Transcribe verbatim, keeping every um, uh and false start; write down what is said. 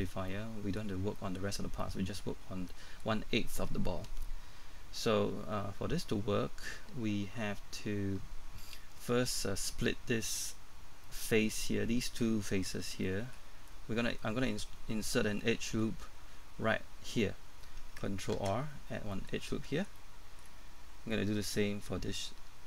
modifier. We don't have to work on the rest of the parts. We just work on one eighth of the ball. So uh, for this to work, we have to first uh, split this face here, these two faces here. We're gonna I'm gonna ins insert an edge loop right here. Control R, add one edge loop here. I'm gonna do the same for this